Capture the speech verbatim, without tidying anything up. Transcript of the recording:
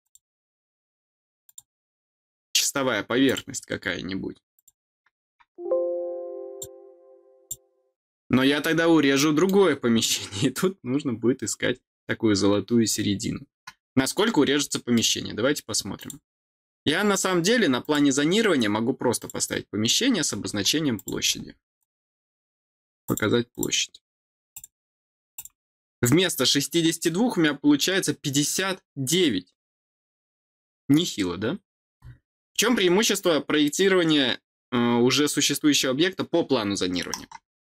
Чистовая поверхность какая-нибудь. Но я тогда урежу другое помещение, и тут нужно будет искать такую золотую середину. Насколько урежется помещение? Давайте посмотрим. Я на самом деле на плане зонирования могу просто поставить помещение с обозначением площади. Показать площадь. Вместо шестидесяти двух у меня получается пятьдесят девять. Нехило, да? В чем преимущество проектирования э, уже существующего объекта по плану зонирования?